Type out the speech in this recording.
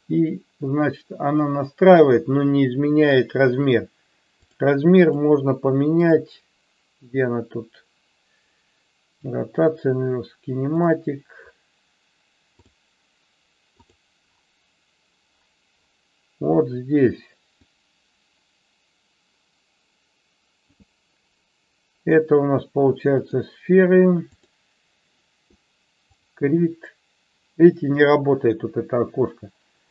И, значит, она настраивает, но не изменяет размер. Размер можно поменять. Где она тут? Ротация, кинематик. Вот здесь. Это у нас получается сферы. Крит. Видите, не работает тут это окошко.